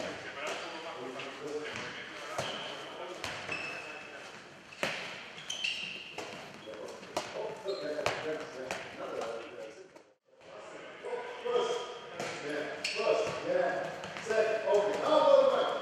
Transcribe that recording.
(no speech)